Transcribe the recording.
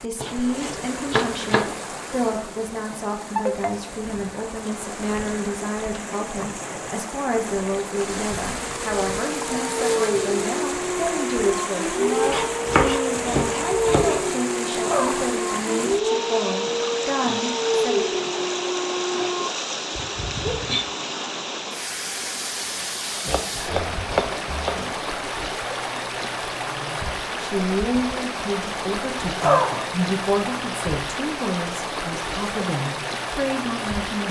This use and consumption Philip was not softened by Guy's freedom and openness of manner and desire to help him as far as their roads lay together. However, he can't separate them now, according to his first love, meaning that as the activity shall open and lead to follow. Done, said She immediately overtook him, and before he could say 2 words, was off again. Pray don't let him